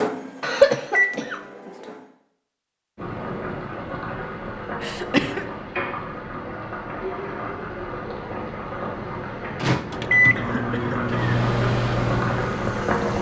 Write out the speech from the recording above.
(no speech)